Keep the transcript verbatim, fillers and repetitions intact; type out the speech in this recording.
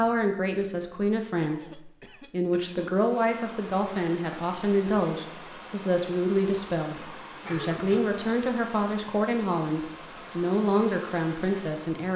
power and greatness as Queen of France, in which the girl-wife of the Dauphin had often indulged, was thus rudely dispelled, and Jacqueline returned to her father's court in Holland, no longer crowned princess in Arragon.